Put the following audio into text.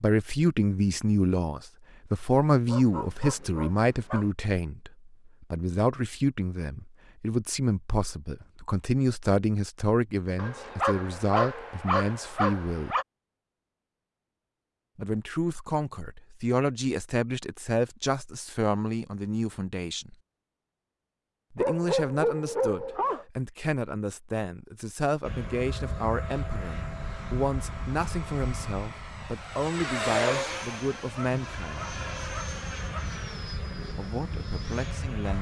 By refuting these new laws, the former view of history might have been retained, but without refuting them, it would seem impossible to continue studying historic events as the result of man's free will. But when truth conquered, theology established itself just as firmly on the new foundation. The English have not understood and cannot understand the self-abnegation of our emperor, who wants nothing for himself but only desires the good of mankind. Oh, what a perplexing language.